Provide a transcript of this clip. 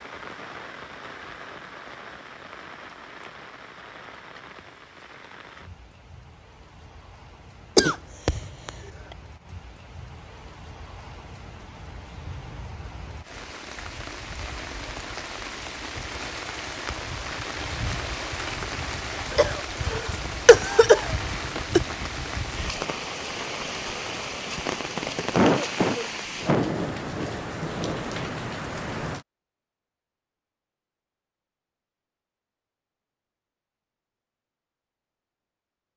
(no speech)